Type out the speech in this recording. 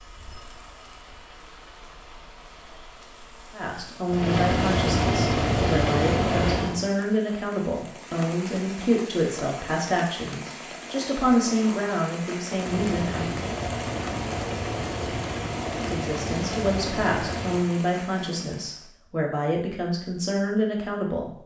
Past only by consciousness, where life becomes concerned and accountable, owns and imputes to itself past actions, just upon the same ground and for the same reason after. Existence to what is past only by consciousness, whereby it becomes concerned and accountable,